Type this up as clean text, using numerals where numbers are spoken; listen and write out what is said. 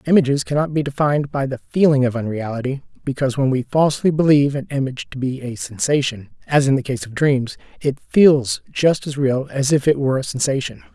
Images cannot be defined by the feeling of unreality, because when we falsely believe an image to be a sensation, as in the case of dreams, it feels just as real as if it were a sensation.